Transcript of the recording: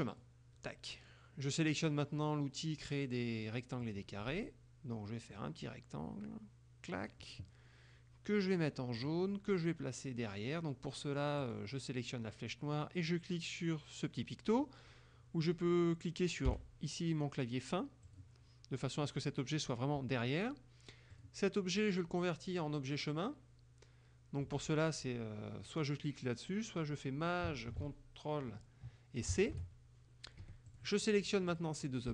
chemin. Tac. Je sélectionne maintenant l'outil créer des rectangles et des carrés. Donc je vais faire un petit rectangle, clac, que je vais mettre en jaune, que je vais placer derrière. Donc pour cela, je sélectionne la flèche noire et je clique sur ce petit picto, où je peux cliquer sur ici mon clavier fin, de façon à ce que cet objet soit vraiment derrière. Cet objet, je le convertis en objet chemin. Donc pour cela, c'est soit je clique là-dessus, soit je fais Maj, CTRL et C. Je sélectionne maintenant ces deux